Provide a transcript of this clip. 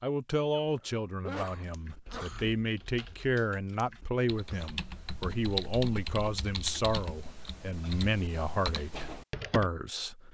I will tell all children about him, that they may take care and not play with him, for he will only cause them sorrow and many a heartache.